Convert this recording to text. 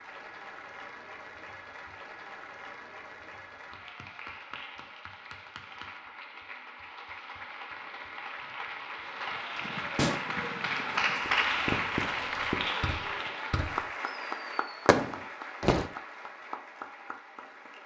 (no speech)